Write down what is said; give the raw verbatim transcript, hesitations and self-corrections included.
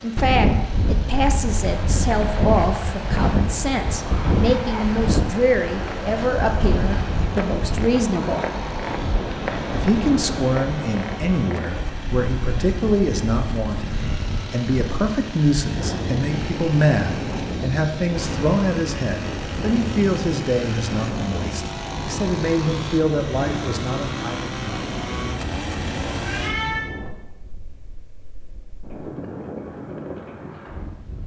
In fact, it passes itself off for common sense, making the most dreary ever appear the most reasonable. He can squirm in anywhere where he particularly is not wanted, and be a perfect nuisance and make people mad, and have things thrown at his head. Then he feels his day has not been wasted. He said it made him feel that life was not an idle.